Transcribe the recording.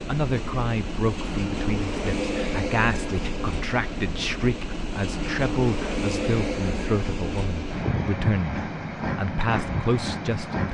Another cry broke from between his lips, a ghastly, contracted shriek, as treble as though from the throat of a woman, returned, and passed close just in